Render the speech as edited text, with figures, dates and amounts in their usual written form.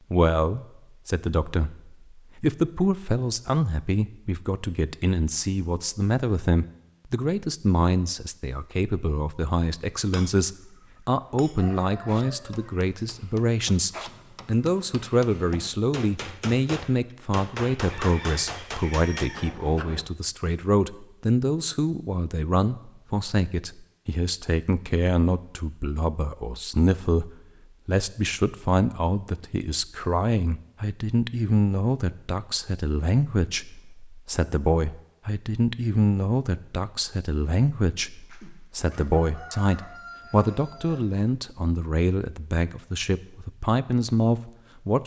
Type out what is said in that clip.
"Well," said the doctor, "if the poor fellow's unhappy, we've got to get in and see what's the matter with him. The greatest minds, as they are capable of the highest excellences, are open likewise to the greatest aberrations, and those who travel very slowly may yet make far greater progress, provided they keep always to the straight road, than those who, while they run, forsake it." He has taken care not to blubber or sniffle, lest we should find out that he is crying. "I didn't even know that ducks had a language," said the boy. "I didn't even know that ducks had a language," said the boy, sighed, while the doctor leaned on the rail at the back of the ship with a pipe in his mouth, watched